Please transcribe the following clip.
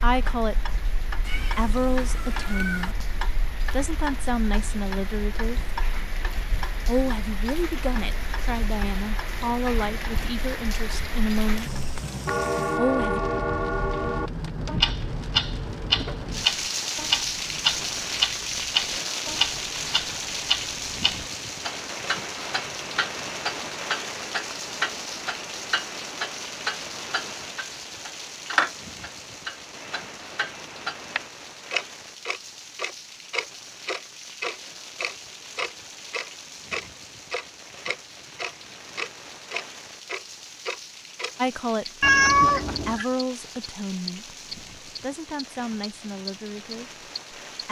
I call it Averil's Atonement. Doesn't that sound nice and alliterative? Oh, have you really begun it? Cried Diana, all alight with eager interest in a moment. Oh, have you... I call it Averil's Atonement. Doesn't that sound nice and alliterative?